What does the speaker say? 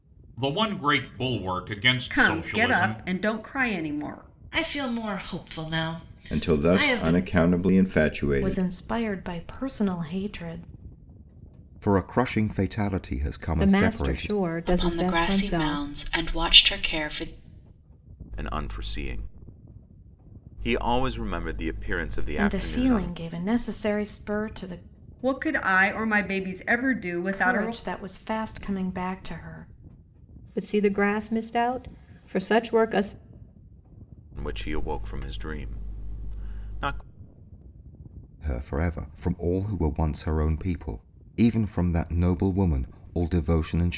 The one great bulwark against socialism... Come, get up and don't cry anymore. I feel more hopeful now. Until thus unaccountably infatuated... was inspired by personal hatred. For a crushing fatality has come and separated... The master shore does his best on the grassy mounds and watched her care for... And unforeseeing. He always remembered the appearance of the afternoon. And the feeling gave a necessary spur to the... What could I or my babies ever do without her... Courage that was fast coming back to her. But see the grass missed out? For such work us... In which he awoke from his dream. Not... Her forever, from all who were once her own people, even from that noble woman, all devotion and